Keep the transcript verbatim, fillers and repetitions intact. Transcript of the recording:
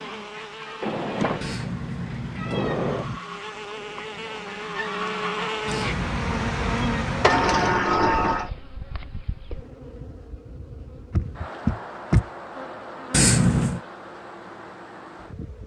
(no speech)